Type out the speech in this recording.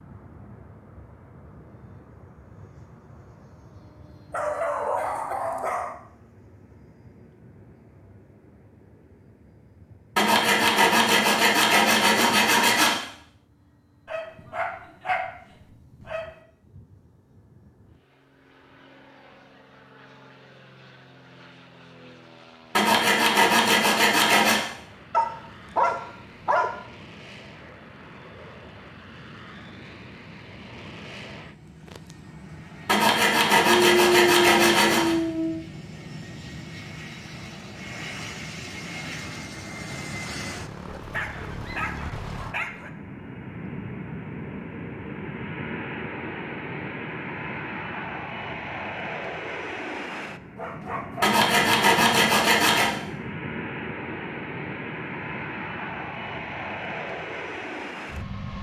(no speech)